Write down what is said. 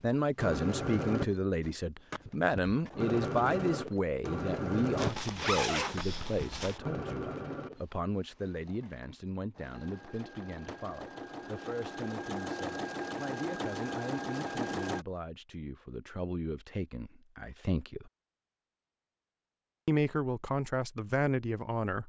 Then my cousin, speaking to the lady, said, "Madam, it is by this way that we ought to go to the place I told you of." Upon which the lady advanced and went down, and the Prince began to follow. The first turning to me said, "My dear cousin, I am infinitely obliged to you for the trouble you have taken. I thank you." The maker will contrast the vanity of honor